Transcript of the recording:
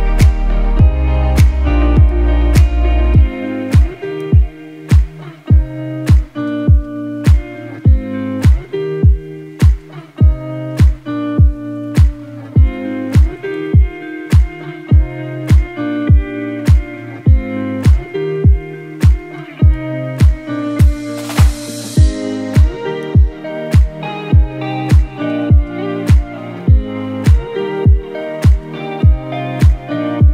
(no speech)